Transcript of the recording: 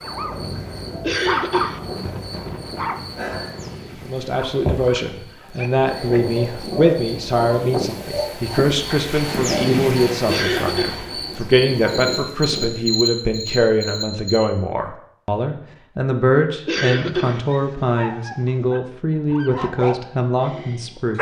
Most absolute devotion. And that, believe me, with me, sorrow means something. He cursed Crispin for the evil he had suffered from him, forgetting that but for Crispin he would have been carrion a month ago and more. And the birch and contour pines mingle freely with the coast hemlock and spruce.